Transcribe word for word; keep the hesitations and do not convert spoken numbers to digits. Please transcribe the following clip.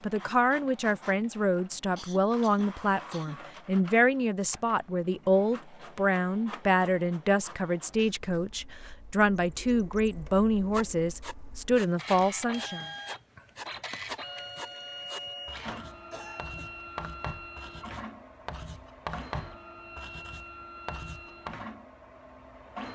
But the car in which our friends rode stopped well along the platform and very near the spot where the old, brown, battered, and dust-covered stagecoach, drawn by two great bony horses, stood in the fall sunshine.